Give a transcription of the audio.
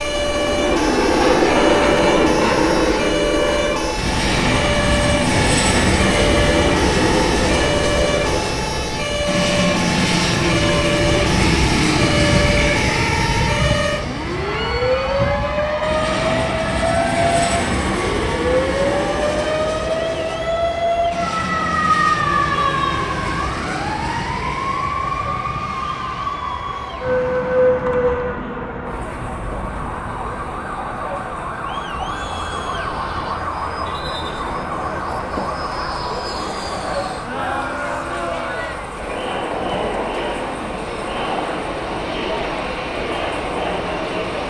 (no speech)